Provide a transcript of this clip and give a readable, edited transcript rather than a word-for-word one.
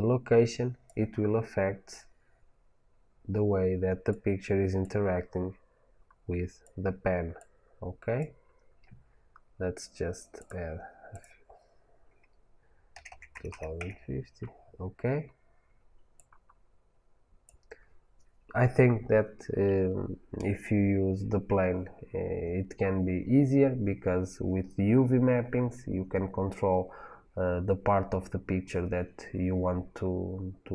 location, it will affect the way that the picture is interacting with the pen. Okay, let's just add 2050. Okay, I think that if you use the plane it can be easier, because with UV mappings you can control the part of the picture that you want to